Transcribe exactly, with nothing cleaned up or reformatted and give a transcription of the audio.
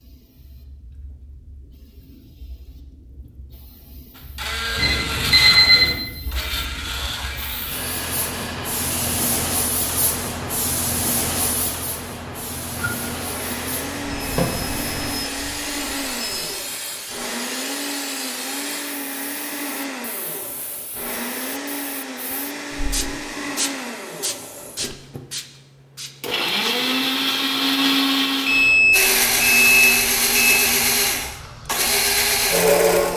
(no speech)